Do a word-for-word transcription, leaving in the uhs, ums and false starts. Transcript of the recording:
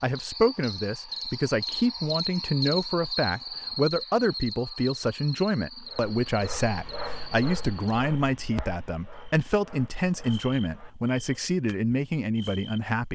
I have spoken of this because I keep wanting to know for a fact whether other people feel such enjoyment at which I sat. I used to grind my teeth at them and felt intense enjoyment when I succeeded in making anybody unhappy.